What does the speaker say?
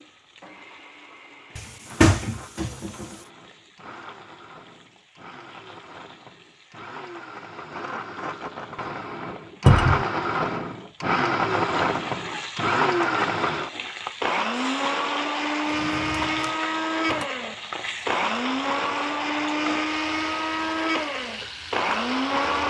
(no speech)